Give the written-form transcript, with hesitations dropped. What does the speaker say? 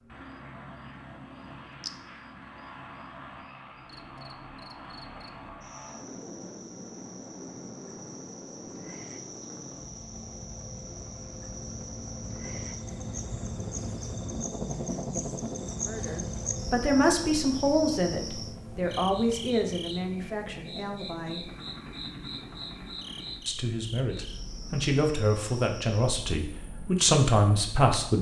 But there must be some holes in it. There always is in a manufactured alibi. It's to his merit, and she loved her for that generosity, which sometimes passed the